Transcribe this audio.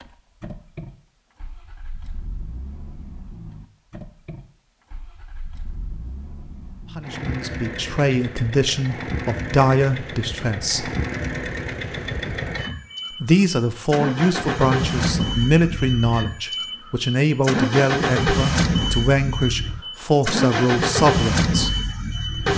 Punishments betray a condition of dire distress. These are the 4 useful branches of military knowledge which enabled the Yellow Emperor to vanquish 4 several sovereigns.